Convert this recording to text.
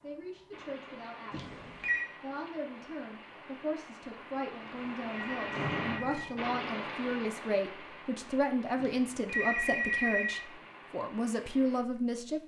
They reached the church without accident, but on their return, the horses took fright at going downhill and rushed along at a furious rate, which threatened every instant to upset the carriage. For was it pure love of mischief,